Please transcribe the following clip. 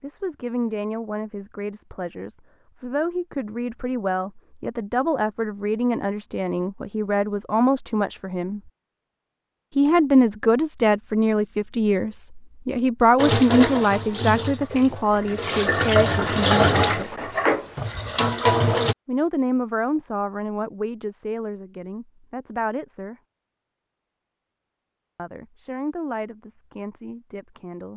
This was giving Daniel one of his greatest pleasures, for though he could read pretty well, yet the double effort of reading and understanding what he read was almost too much for him. He had been as good as dead for nearly 50 years, yet he brought with him into life exactly the same qualities he had carried with him. We know the name of our own sovereign and what wages sailors are getting. That's about it, sir. Mother, sharing the light of the scanty dip candle,